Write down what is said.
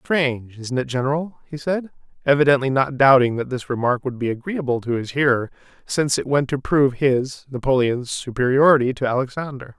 "Strange, isn't it, General?" he said, evidently not doubting that this remark would be agreeable to his hearer, since it went to prove his, Napoleon's, superiority to Alexander.